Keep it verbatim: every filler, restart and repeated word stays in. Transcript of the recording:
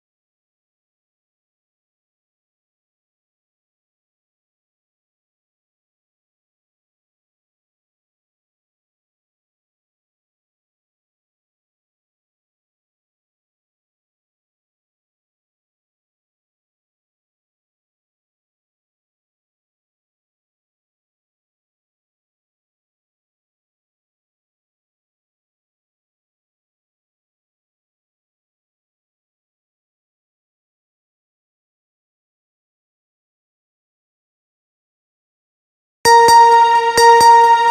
(no speech)